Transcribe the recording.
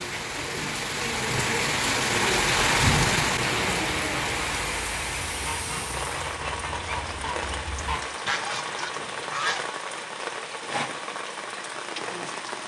(no speech)